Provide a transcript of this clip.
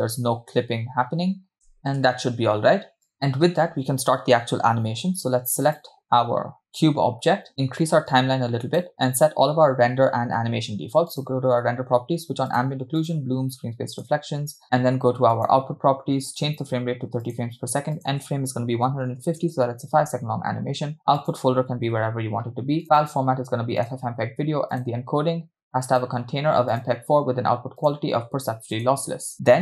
There's no clipping happening, and that should be all right. And with that, we can start the actual animation. So let's select our cube object, increase our timeline a little bit, and set all of our render and animation defaults. So go to our render properties, switch on ambient occlusion, bloom, screen space reflections, and then go to our output properties, change the frame rate to 30 frames per second. End frame is going to be 150 so that it's a 5-second long animation. Output folder can be wherever you want it to be. File format is going to be FFmpeg video, and the encoding has to have a container of MPEG-4 with an output quality of perceptually lossless. Then